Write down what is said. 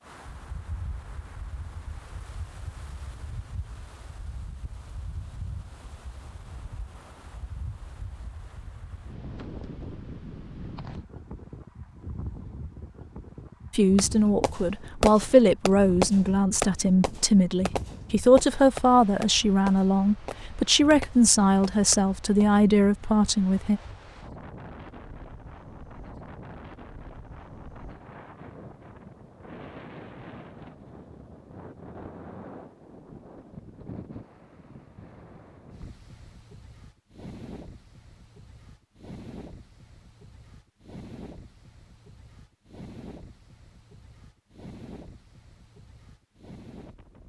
Confused and awkward, while Philip rose and glanced at him timidly. She thought of her father as she ran along, but she reconciled herself to the idea of parting with him.